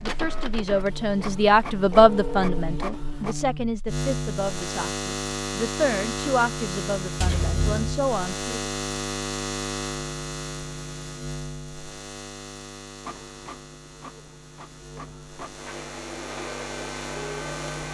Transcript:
The first of these overtones is the octave above the fundamental. The second is the fifth above this octave. The third, 2 octaves above the fundamental, and so on.